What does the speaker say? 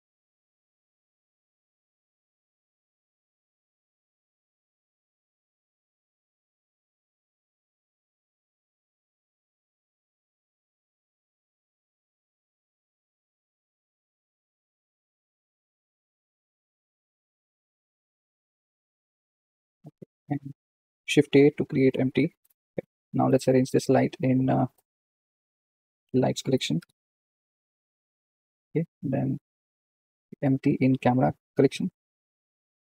And Shift A to create empty. Okay. Now let's arrange this light in lights collection. Okay, then empty in camera collection.